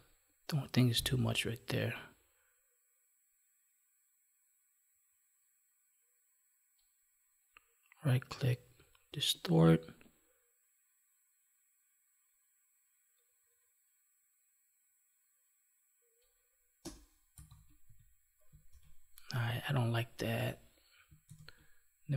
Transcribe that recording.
Don't think it's too much right there. Right click, distort. I don't like that.